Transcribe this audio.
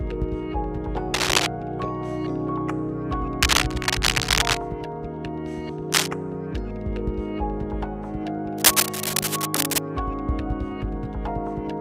(no speech)